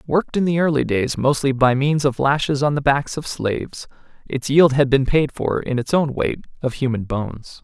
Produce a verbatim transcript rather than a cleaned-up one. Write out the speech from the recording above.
Worked in the early days mostly by means of lashes on the backs of slaves, its yield had been paid for in its own weight of human bones.